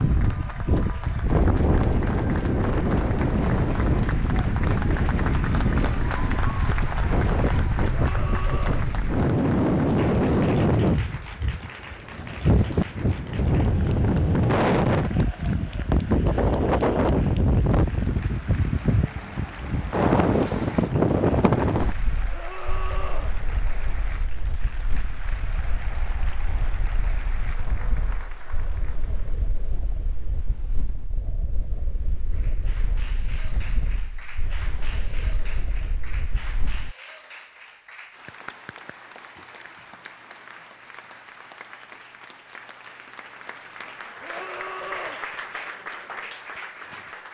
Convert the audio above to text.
(no speech)